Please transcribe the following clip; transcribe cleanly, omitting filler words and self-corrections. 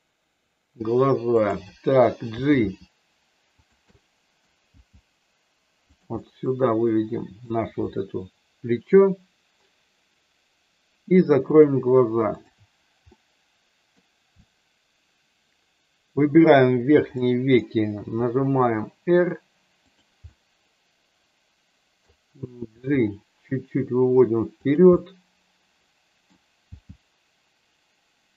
Глаза. Так, G. Вот сюда выведем наше вот это плечо. И закроем глаза. Выбираем верхние веки. Нажимаем R. G. Чуть-чуть выводим вперед.